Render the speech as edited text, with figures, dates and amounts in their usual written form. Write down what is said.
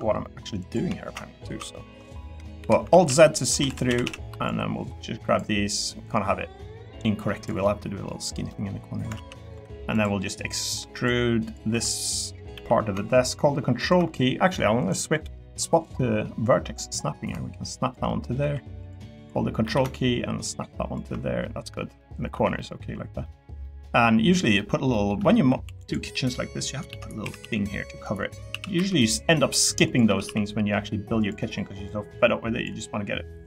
what I'm actually doing here apparently too, so. But Alt-Z to see through, and then we'll just grab these. We can't have it incorrectly, we'll have to do a little skinny thing in the corner here. And then we'll just extrude this part of the desk, hold the control key. Actually, I want to swap the vertex snapping here. We can snap that one to there, hold the control key and snap that one to there. That's good. And the corner is okay like that. And usually you put a little, when you do kitchens like this, you have to put a little thing here to cover it. Usually you end up skipping those things when you actually build your kitchen because you're so fed up with it, you just want to get it